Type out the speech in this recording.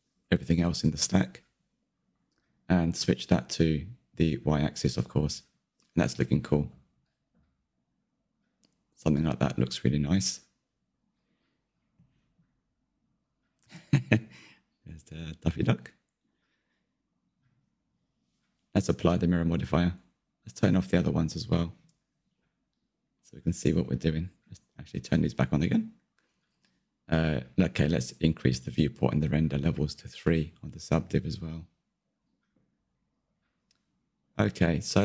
everything else in the stack, and switch that to the y-axis, of course. And that's looking cool. Something like that looks really nice. There's the Daffy Duck. Let's apply the mirror modifier. Let's turn off the other ones as well, so we can see what we're doing. Let's actually turn these back on again. Okay, let's increase the viewport and the render levels to 3 on the subdiv as well. Okay, so